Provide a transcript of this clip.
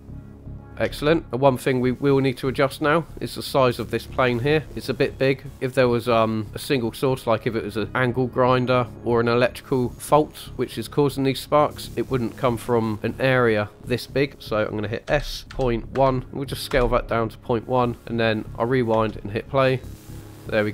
Excellent. And one thing we will need to adjust now is the size of this plane here. It's a bit big. If there was a single source, like if it was an angle grinder or an electrical fault which is causing these sparks, it wouldn't come from an area this big. So I'm going to hit S, 0.1. We'll just scale that down to 0.1, and then I'll rewind and hit play. There we go.